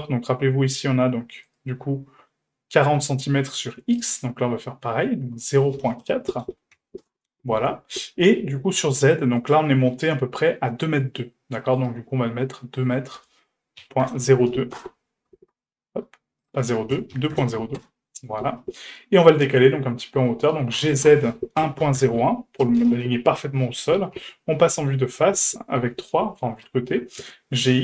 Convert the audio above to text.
Donc rappelez-vous, ici, on a donc, du coup, 40 cm sur X. Donc là, on va faire pareil, 0,4. Voilà. Et du coup, sur Z, donc là, on est monté à peu près à 2,2 m. D'accord? Donc du coup, on va le mettre 2,02 m. Hop, pas 0,2, 2,02. Voilà. Et on va le décaler donc un petit peu en hauteur. Donc GZ 1,01 pour l'aligner parfaitement au sol. On passe en vue de face avec 3, enfin en vue de côté. GI